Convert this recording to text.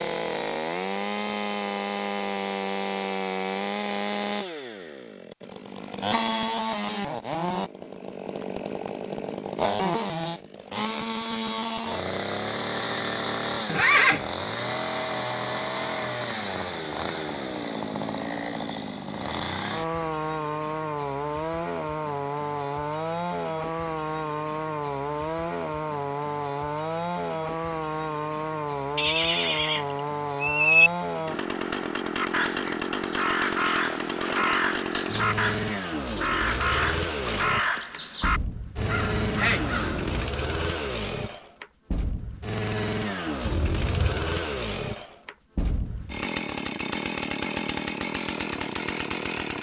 (no speech)